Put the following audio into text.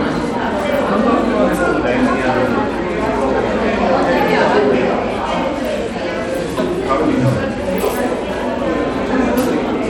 (no speech)